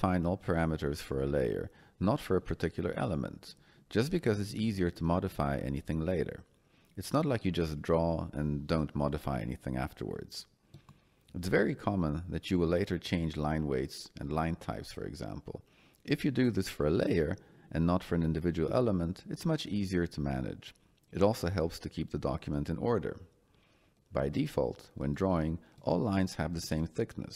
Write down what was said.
final parameters for a layer, not for a particular element, just because it's easier to modify anything later. It's not like you just draw and don't modify anything afterwards. It's very common that you will later change line weights and line types, for example. If you do this for a layer and not for an individual element, it's much easier to manage. It also helps to keep the document in order. By default, when drawing, all lines have the same thickness.